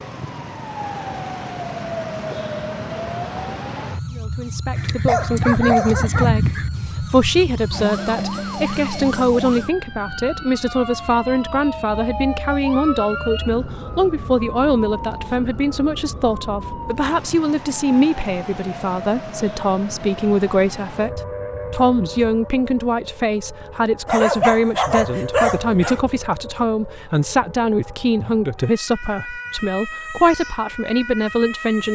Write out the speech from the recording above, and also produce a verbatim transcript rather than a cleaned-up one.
To inspect the books in company with Missus Clegg, for she had observed that, if Guest and Co. would only think about it, Mister Tulliver's father and grandfather had been carrying on Dorlcote Mill long before the oil mill of that firm had been so much as thought of. "But perhaps you will live to see me pay everybody, father," said Tom, speaking with a great effort. Tom's young pink and white face had its colours very much deadened by the time he took off his hat at home and sat down with keen hunger to his supper. Mill, quite apart from any benevolent vengeance